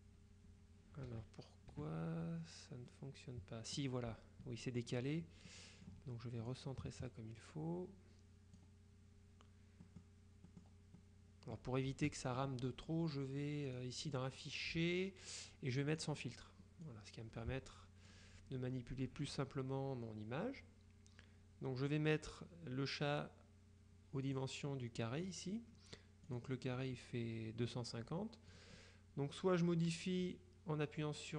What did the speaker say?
Alors pourquoi ça ne fonctionne pas? Si, voilà, oui, c'est décalé. Donc je vais recentrer ça comme il faut. Alors pour éviter que ça rame de trop, je vais ici dans Afficher et je vais mettre sans filtre. Voilà, ce qui va me permettre de manipuler plus simplement mon image. Donc je vais mettre le chat aux dimensions du carré ici. Donc le carré il fait 250. Donc soit je modifie en appuyant sur